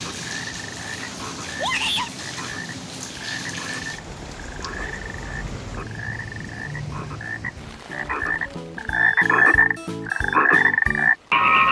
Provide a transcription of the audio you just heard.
(no speech)